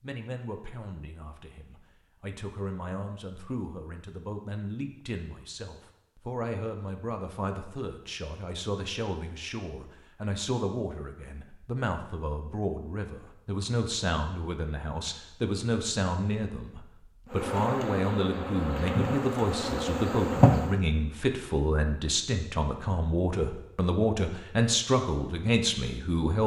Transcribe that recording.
Many men were pounding after him. I took her in my arms and threw her into the boat, then leaped in myself. For I heard my brother fire the third shot. I saw the shelving shore, and I saw the water again, the mouth of a broad river. There was no sound within the house. There was no sound near them. But far away on the lagoon they could hear the voices of the boatmen ringing fitful and distinct on the calm water, and struggled against me, who held